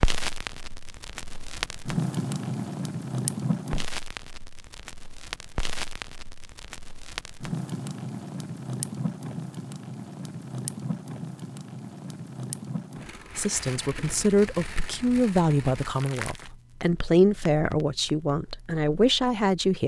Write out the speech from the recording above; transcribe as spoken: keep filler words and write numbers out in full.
Assistants were considered of peculiar value by the Commonwealth. And plain fare are what you want, and I wish I had you here.